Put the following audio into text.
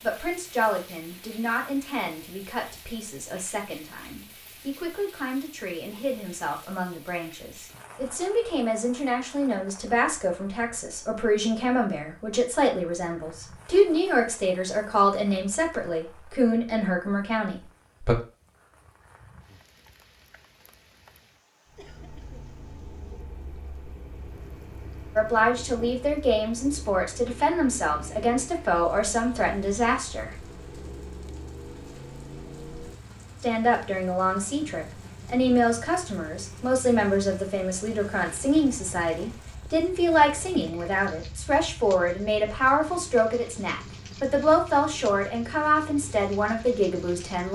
But Prince Jollypin did not intend to be cut to pieces a second time. He quickly climbed a tree and hid himself among the branches. It soon became as internationally known as Tabasco from Texas, or Parisian Camembert, which it slightly resembles. 2 New York staters are called and named separately, Coon and Herkimer County. But are obliged to leave their games and sports to defend themselves against a foe or some threatened disaster. Stand up during a long sea trip, and Emil's customers, mostly members of the famous Liederkranz Singing Society, didn't feel like singing without it. Stretched forward and made a powerful stroke at its neck, but the blow fell short and cut off instead one of the Gigaboos' 10